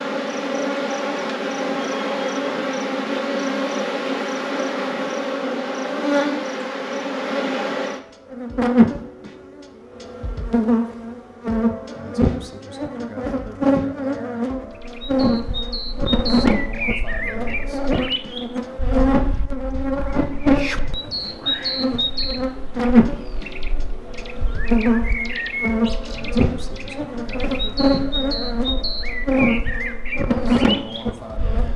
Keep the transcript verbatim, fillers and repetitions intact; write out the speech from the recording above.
(no speech)